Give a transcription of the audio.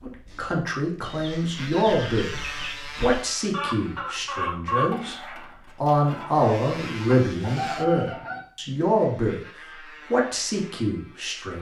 What country claims your bid? What seek ye, strangers, on our Libyan earth? Your birth. What seek ye, strangers?